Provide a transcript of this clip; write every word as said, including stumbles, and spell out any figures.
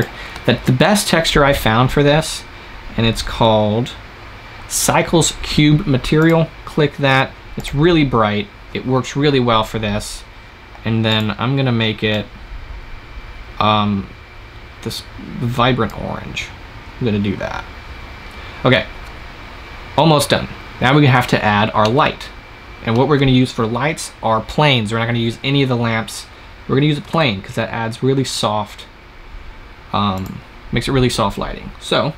that the best texture I found for this, and it's called Cycles Cube Material. Click that. It's really bright. It works really well for this. And then I'm gonna make it um, this vibrant orange. I'm gonna do that. Okay, almost done. Now we have to add our light. And what we're gonna use for lights are planes. We're not gonna use any of the lamps. We're gonna use a plane because that adds really soft, um, makes it really soft lighting. So